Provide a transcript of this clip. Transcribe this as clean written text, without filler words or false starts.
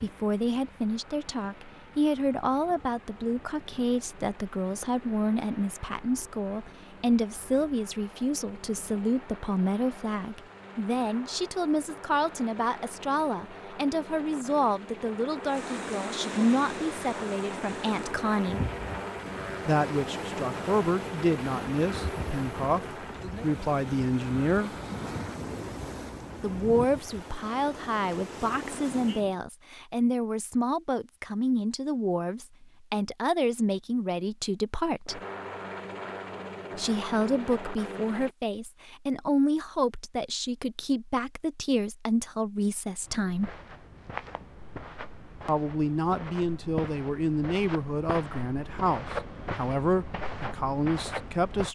Before they had finished their talk, he had heard all about the blue cockades that the girls had worn at Miss Patton's school and of Sylvia's refusal to salute the palmetto flag. Then she told Mrs. Carleton about Estralla and of her resolve that the little darky girl should not be separated from Aunt Connie. That which struck Herbert did not miss, Pencroff, replied the engineer. The wharves were piled high with boxes and bales, and there were small boats coming into the wharves, and others making ready to depart. She held a book before her face and only hoped that she could keep back the tears until recess time. Probably not be until they were in the neighborhood of Granite House. However, the colonists kept a